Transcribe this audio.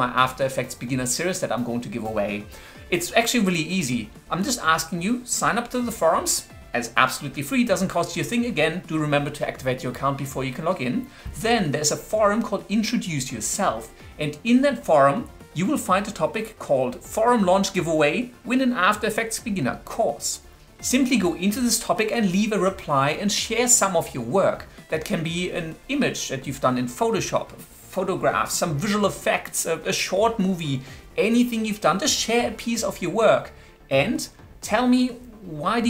my After Effects beginner series that I'm going to give away. It's actually really easy. I'm just asking you, sign up to the forums. It's absolutely free, doesn't cost you a thing. Again, do remember to activate your account before you can log in. Then there's a forum called Introduce Yourself. And in that forum, you will find a topic called Forum Launch Giveaway, Win an After Effects Beginner course. Simply go into this topic and leave a reply and share some of your work. That can be an image that you've done in Photoshop, photographs, some visual effects, a short movie, anything you've done. Just share a piece of your work and tell me, why do